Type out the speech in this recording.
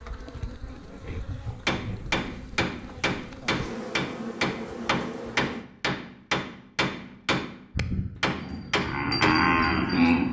(no speech)